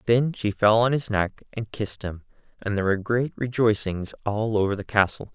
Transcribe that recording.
Then she fell on his neck and kissed him, and there were great rejoicings all over the castle.